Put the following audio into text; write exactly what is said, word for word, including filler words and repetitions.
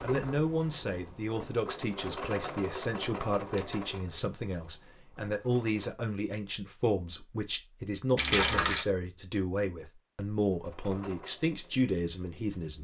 And let no one say that the Orthodox teachers place the essential part of their teaching in something else, and that all these are only ancient forms which it is not thought necessary to do away with, and more upon the extinct Judaism and heathenism.